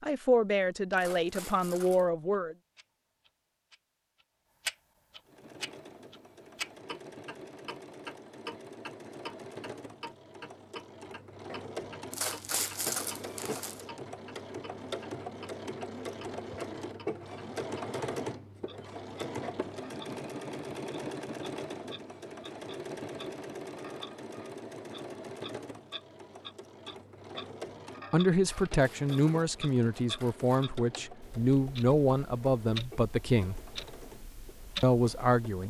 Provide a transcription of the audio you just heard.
I forbear to dilate upon the war of words. Under his protection, numerous communities were formed which knew no one above them but the king. Bell was arguing.